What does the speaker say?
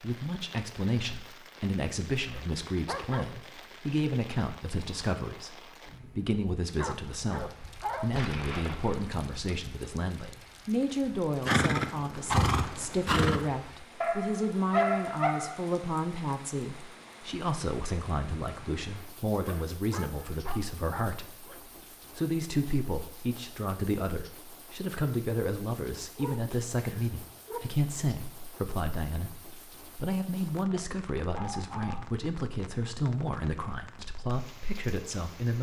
With much explanation and an exhibition of Miss Greaves' plan, he gave an account of his discoveries, beginning with his visit to the cellar, and ending with the important conversation with his landlady. Major Doyle sat opposite, stiffly erect, with his admiring eyes full upon Patsy. She also was inclined to like Lucia more than was reasonable for the peace of her heart. So these two people, each drawn to the other, should have come together as lovers even at this second meeting. I can't say, replied Diana, but I have made one discovery about Mrs. Vrain which implicates her still more in the crime. The plot pictured itself in a